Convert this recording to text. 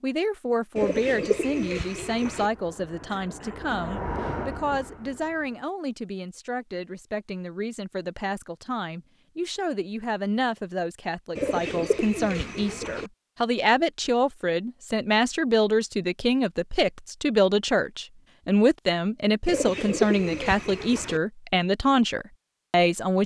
We therefore forbear to send you these same cycles of the times to come, because, desiring only to be instructed respecting the reason for the Paschal time, you show that you have enough of those Catholic cycles concerning Easter. How the Abbot Ceolfrid sent master builders to the king of the Picts to build a church, and with them an epistle concerning the Catholic Easter and the tonsure, days on which